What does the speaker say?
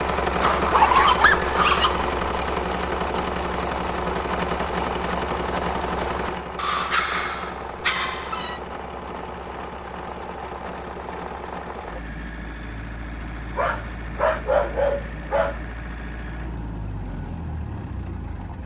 (no speech)